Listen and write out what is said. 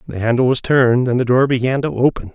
The handle was turned, and the door began to open.